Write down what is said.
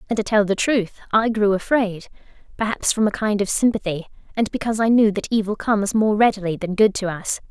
And to tell the truth, I grew afraid, perhaps from a kind of sympathy, and because I knew that evil comes more readily than good to us.